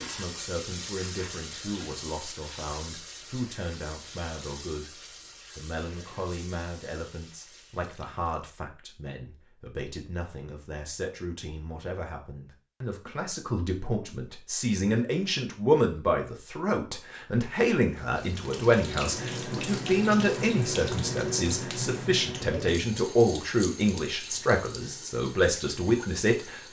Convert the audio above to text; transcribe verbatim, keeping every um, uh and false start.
Smoke serpents were indifferent who was lost or found, who turned out bad or good. The melancholy mad elephants, like the hard fact men, abated nothing of their set routine whatever happened. And of classical deportment, seizing an ancient woman by the throat and hailing her into a dwelling house would have been under any circumstances sufficient temptation to all true English stragglers, so blessed as to witness it,